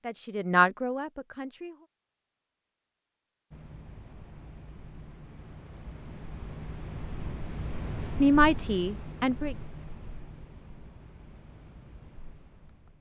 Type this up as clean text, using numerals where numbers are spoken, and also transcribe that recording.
that she did not grow up a country horse. Me my tea and bring.